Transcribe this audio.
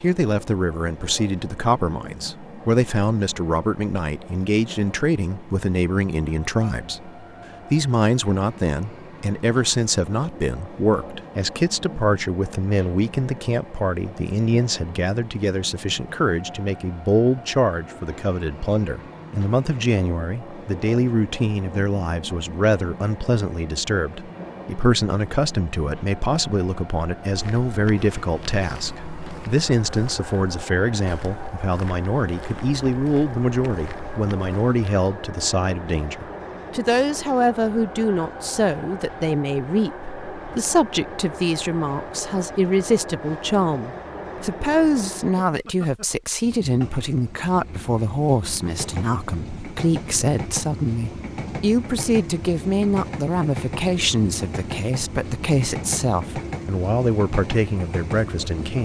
Here they left the river and proceeded to the copper mines, where they found Mr. Robert McKnight engaged in trading with the neighboring Indian tribes. These mines were not then, and ever since have not been, worked. As Kit's departure with the men weakened the camp party, the Indians had gathered together sufficient courage to make a bold charge for the coveted plunder. In the month of January, the daily routine of their lives was rather unpleasantly disturbed. A person unaccustomed to it may possibly look upon it as no very difficult task. This instance affords a fair example of how the minority could easily rule the majority when the minority held to the side of danger. To those, however, who do not sow that they may reap, the subject of these remarks has irresistible charm. Suppose, now that you have succeeded in putting the cart before the horse, Mr. Narkom, Cleek said suddenly, you proceed to give me not the ramifications of the case, but the case itself. And while they were partaking of their breakfast in camp,